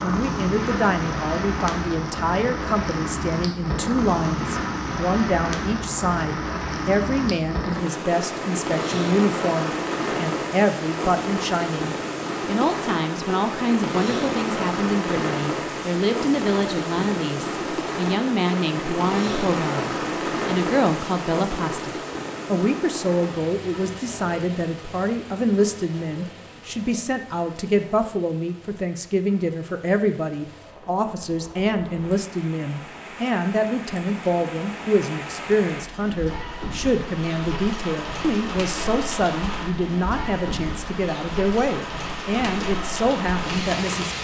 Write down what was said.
When we entered the dining hall we found the entire company standing in 2 lines, one down each side, every man in his best inspection uniform, and every button shining. In old times, when all kinds of wonderful things happened in Brittany, there lived in the village of Lanelise a young man named Juan Corral and a girl called Bella Pasta. A week or so ago, it was decided that a party of enlisted men should be sent out to get buffalo meat for Thanksgiving dinner for everybody, officers and enlisted men, and that Lieutenant Baldwin, who is an experienced hunter, should command the detail. It was so sudden we did not have a chance to get out of their way, and it so happened that Mrs.